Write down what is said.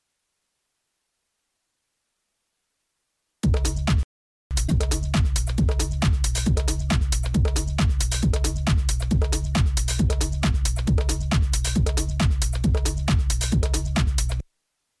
(no speech)